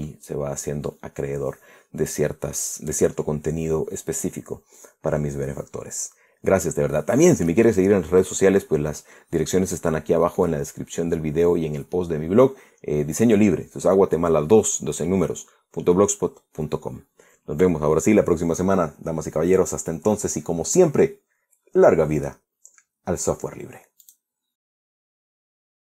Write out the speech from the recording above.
y se va haciendo acreedor de cierto contenido específico para mis benefactores. Gracias de verdad. También si me quieres seguir en las redes sociales, pues las direcciones están aquí abajo en la descripción del video y en el post de mi blog, Diseño Libre, Guatemala 2 en números, .blogspot.com. Nos vemos ahora sí la próxima semana, damas y caballeros. Hasta entonces y como siempre, larga vida al software libre.